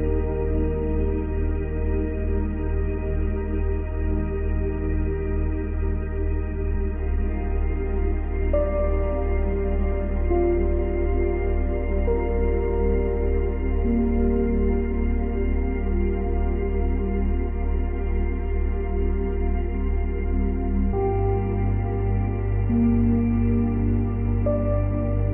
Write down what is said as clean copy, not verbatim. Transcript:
(no speech)